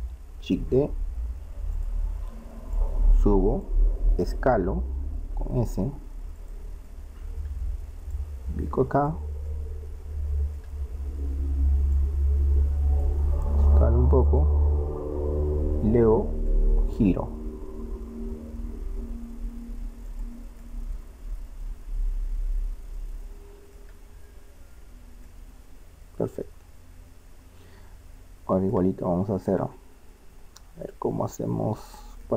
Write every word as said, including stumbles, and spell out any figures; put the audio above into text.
chic-de, subo, escalo con S, ubico acá, escalo un poco, y luego giro. Perfecto. Ahora igualito vamos a hacer, a ver cómo hacemos